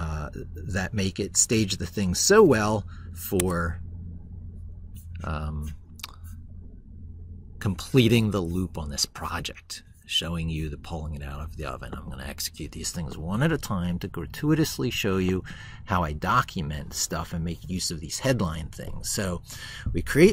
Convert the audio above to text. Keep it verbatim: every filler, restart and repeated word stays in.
uh, that make it stage the thing so well for um, completing the loop on this project, showing you the pulling it out of the oven. I'm going to execute these things one at a time to gratuitously show you how I document stuff and make use of these headline things. So we create